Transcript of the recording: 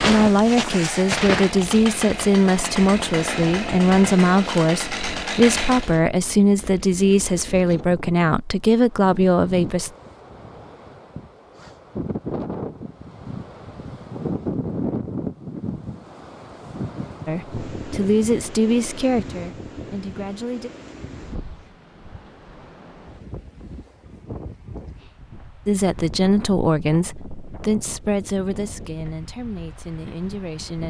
In our lighter cases, where the disease sets in less tumultuously and runs a mild course, it is proper, as soon as the disease has fairly broken out, to give a globule of Apis. To lose its dubious character and to gradually is at the genital organs, then spreads over the skin and terminates in the induration